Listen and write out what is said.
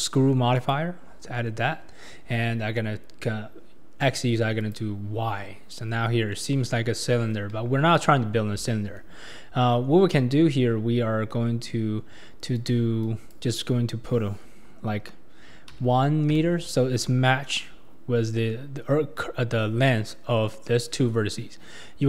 screw modifier. Let's add that, and I'm gonna axes are gonna do Y. So now here it seems like a cylinder, but we're not trying to build a cylinder. What we can do here, we are going to put a like 1 meter, so it's match with the length of these two vertices.